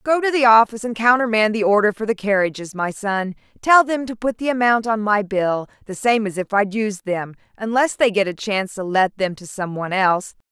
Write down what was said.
Go to the office and countermand the order for the carriages, my son. Tell them to put the amount on my bill, the same as if I'd used them, unless they get a chance to let them to someone else.